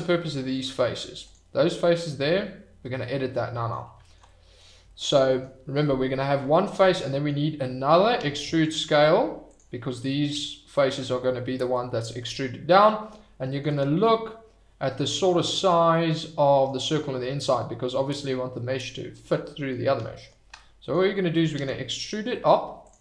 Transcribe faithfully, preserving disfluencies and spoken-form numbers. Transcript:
the purpose of these faces. Those faces there, we're going to edit that now now. So remember, we're going to have one face and then we need another extrude scale because these faces are going to be the one that's extruded down. And you're going to look at the sort of size of the circle on the inside because obviously we want the mesh to fit through the other mesh. So what we're going to do is we're going to extrude it up